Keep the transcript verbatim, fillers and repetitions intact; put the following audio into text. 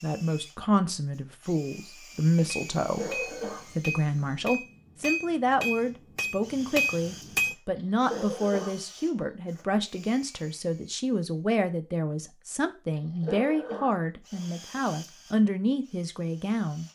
that most consummate of fools, the mistletoe," said the Grand Marshal. Simply that word, spoken quickly, but not before this Hubert had brushed against her so that she was aware that there was something very hard and metallic underneath his grey gown.